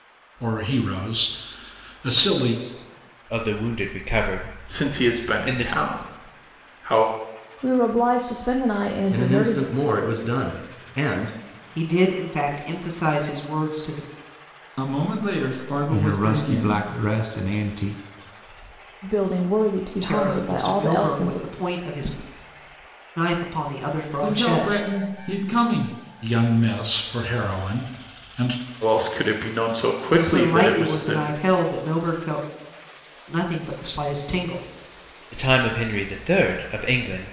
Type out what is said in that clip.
or heroes. A silly of the wounded recovered, since he has been in the town. How we were obliged to spend the night in a deserted... In an instant more it was done, and... He did, in fact, emphasize his words to the... A moment later, Sparkle was in her rusty black dress and antique building worthy to be taunted by all the elephants at the point of his knife upon the other's broad chest. He's coming. Young miss for heroin, and who else could it be known so quickly that it was the knife held that Milburgh felt nothing but the slightest tingle. The time of Henry III of England